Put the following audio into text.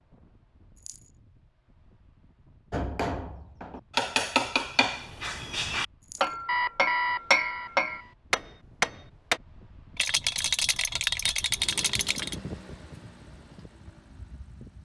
(no speech)